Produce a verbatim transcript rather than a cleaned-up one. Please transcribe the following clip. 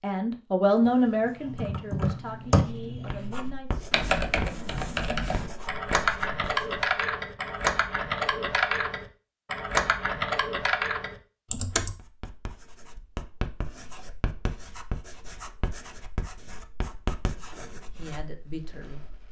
And a well-known American painter was talking to me of a midnight He had it bitterly.